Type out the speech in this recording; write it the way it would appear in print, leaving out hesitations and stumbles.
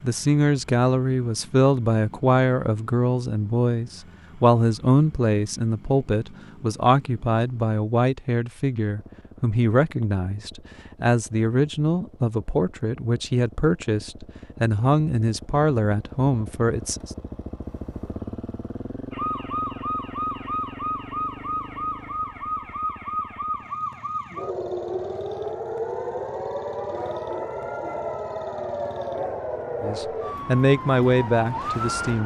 The singer's gallery was filled by a choir of girls and boys, while his own place in the pulpit was occupied by a white-haired figure, whom he recognized as the original of a portrait which he had purchased and hung in his parlor at home for its and make my way back to the steamer.